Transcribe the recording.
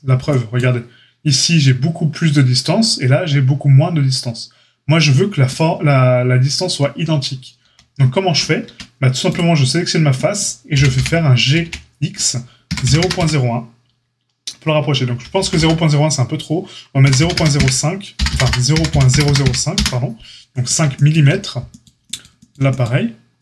La preuve, regardez. Ici, j'ai beaucoup plus de distance, et là, j'ai beaucoup moins de distance. Moi, je veux que la distance soit identique. Donc, comment je fais? Tout simplement, je sélectionne ma face, et je vais faire un GX 0.01 pour le rapprocher. Donc, je pense que 0.01, c'est un peu trop. On va mettre 0.05, enfin 0.005, pardon. Donc, 5 mm. Là, pareil.